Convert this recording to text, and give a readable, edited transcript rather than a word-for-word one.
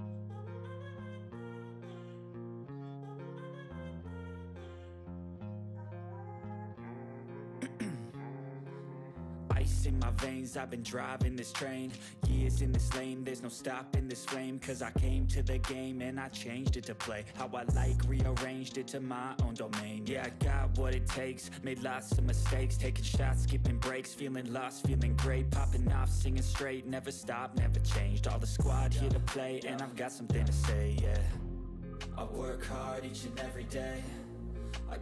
Ice in my veins, I've been driving this train. Years in this lane, there's no stopping this flame. Cause I came to the game and I changed it to play how I like, rearranged it to my own domain. Yeah, I got what it takes, made lots of mistakes, taking shots, skipping breaks, feeling lost, feeling great, popping off, singing straight, never stopped, never changed. All the squad here to play and I've got something to say, yeah. I work hard each and every day,